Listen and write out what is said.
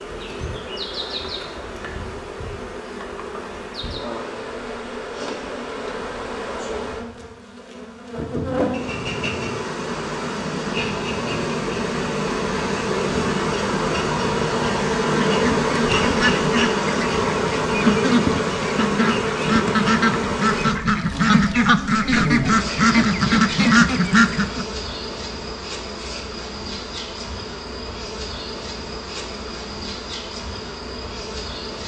(no speech)